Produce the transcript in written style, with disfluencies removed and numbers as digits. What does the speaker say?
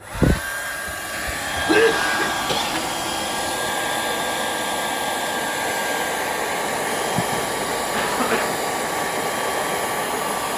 (no speech)